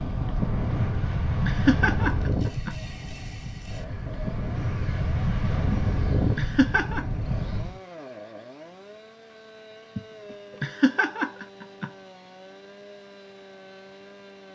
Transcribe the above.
(no speech)